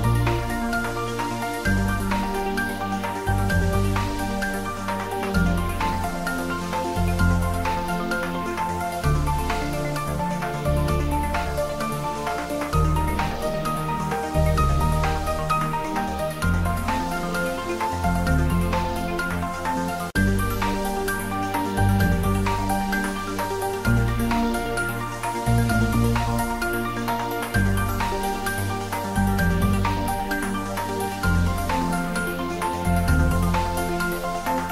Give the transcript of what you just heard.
(no speech)